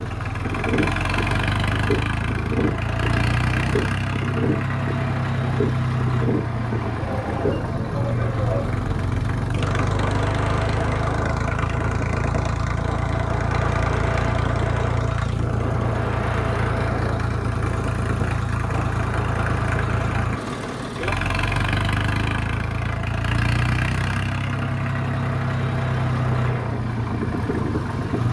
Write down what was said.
(no speech)